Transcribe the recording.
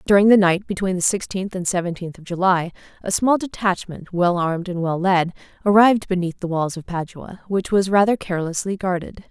During the night between the 16th and 17th of July, a small detachment, well armed and well led, arrived beneath the walls of Padua, which was rather carelessly guarded.